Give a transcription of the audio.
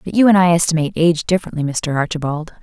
But you and I estimate age differently, Mr. Archibald.